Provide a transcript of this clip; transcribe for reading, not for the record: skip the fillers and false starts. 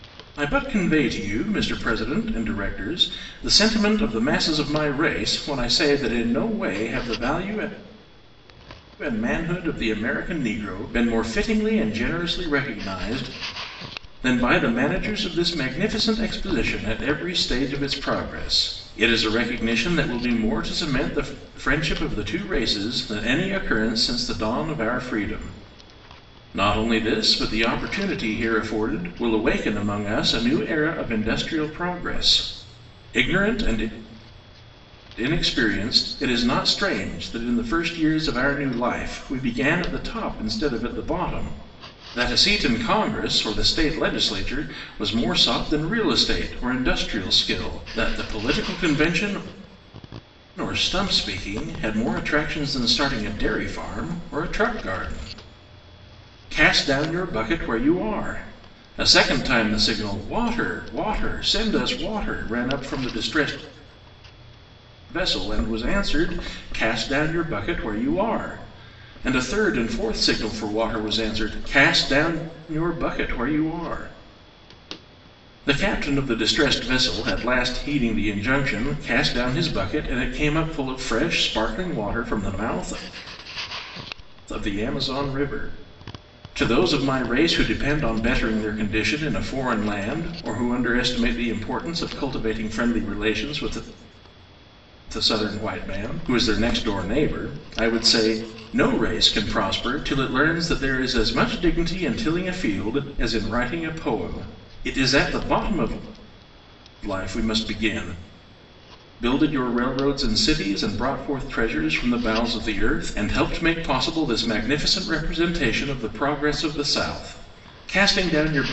I but convey to you, Mr. President and Directors, the sentiment of the masses of my race when I say that in no way have the value and manhood of the American Negro been more fittingly and generously recognized than by the managers of this magnificent exposition at every stage of its progress. It is a recognition that will do more to cement the friendship of the two races than any occurrence since the dawn of our freedom. Not only this, but the opportunity here afforded will awaken among us a new era of industrial progress. Ignorant and inexperienced, it is not strange that in the first years of our new life we began at the top instead of at the bottom, that a seat in Congress or the state legislature was more sought than real estate or industrial skill, that the political convention or stump speaking had more attractions than starting a dairy farm or a truck garden. Cast down your bucket where you are. A second time the signal, "Water, water, send us water," ran up from the distressed vessel and was answered, "Cast down your bucket where you are." And a third and fourth signal for water was answered, "Cast down your bucket where you are." The captain of the distressed vessel, at last heeding the injunction, cast down his bucket, and it came up full of fresh, sparkling water from the mouth of the Amazon River. To those of my race who depend on bettering their condition in a foreign land, or who underestimate the importance of cultivating friendly relations with the southern white man, who is their next-door neighbor, I would say, no race can prosper till it learns that there is as much dignity in tilling a field as in writing a poem. It is at the bottom of life we must begin. Builded your railroads and cities and brought forth treasures from the bowels of the earth, and helped make possible this magnificent representation of the progress of the South. Casting down your